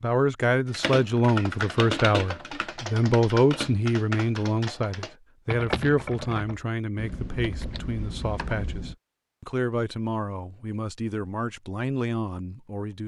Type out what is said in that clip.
Bowers guided the sledge alone for the first hour. Then both Oates and he remained alongside it. They had a fearful time trying to make the pace between the soft patches. Clear by tomorrow, we must either march blindly on or reduce